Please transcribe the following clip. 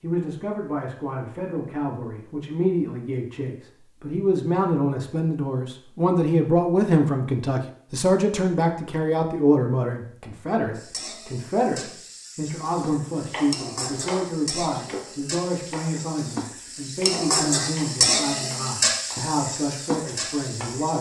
He was discovered by a squad of federal cavalry, which immediately gave chase. But he was mounted on a splendid horse, one that he had brought with him from Kentucky. The sergeant turned back to carry out the order, muttering, "Confederates? Confederates?" Mr. Osborne flushed deeply, but before he could reply, his daughter sprang upon him and faintly turned his hands to his flashing eye. The house gushed forth with spring, and water